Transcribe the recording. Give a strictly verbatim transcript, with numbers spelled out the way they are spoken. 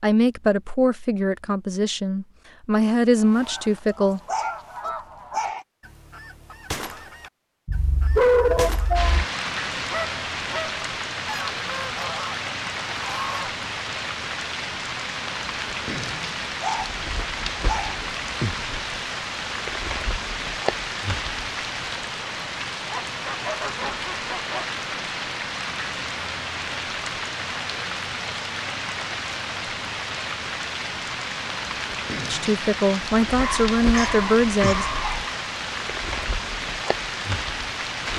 I make but a poor figure at composition. My head is much too fickle. Too fickle. My thoughts are running after birds' eggs.